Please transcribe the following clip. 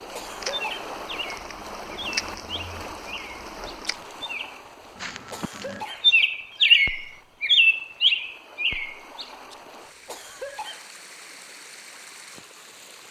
(no speech)